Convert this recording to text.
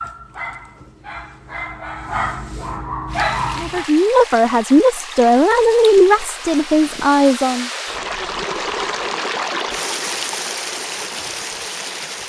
Never has Mr. Langley rested his eyes on.